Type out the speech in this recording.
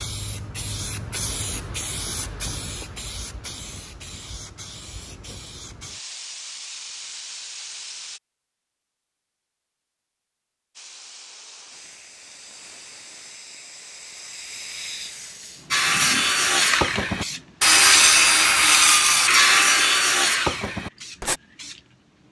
(no speech)